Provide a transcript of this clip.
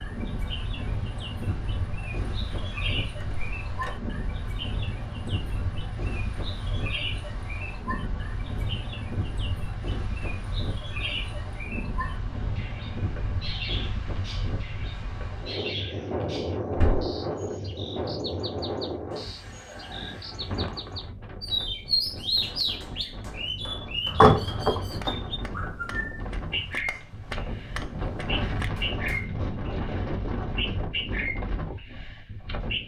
(no speech)